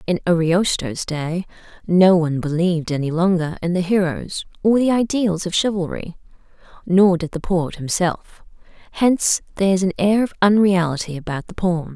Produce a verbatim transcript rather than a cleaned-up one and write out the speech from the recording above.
In Ariosto's day, no one believed any longer in the heroes or the ideals of chivalry, nor did the poet himself. Hence, there is an air of unreality about the poem.